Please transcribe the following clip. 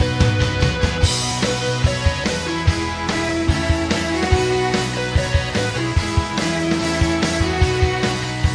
(no speech)